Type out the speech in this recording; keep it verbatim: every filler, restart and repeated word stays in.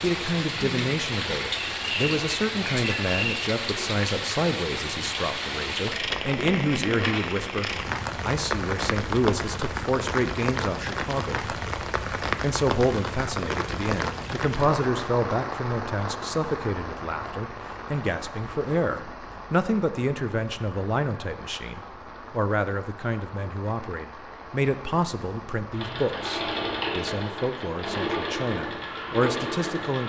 a kind of divination about it. There was a certain kind of man that Jeff would size up sideways as he stropped the razor, and in whose ear he would whisper, "I see where Saint Louis has took four straight games off Chicago." And so Bolden fascinated to the end. The compositors fell back from their task suffocated with laughter and gasping for air. Nothing but the intervention of the linotype machine, or rather of the kind of men who operate, made it possible to print these books. This and the folklore of central China, or a statistical